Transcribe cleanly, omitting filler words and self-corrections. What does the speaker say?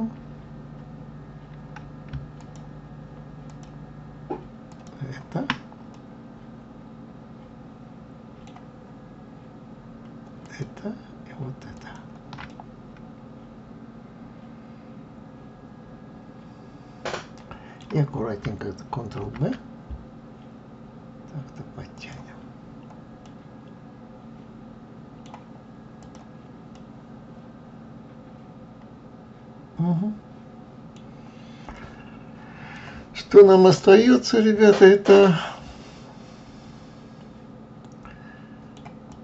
Esta. Esta y justo esta. Y аккуратненько Ctrl-V. Так-то подтянем. Угу. Что нам остается, ребята, это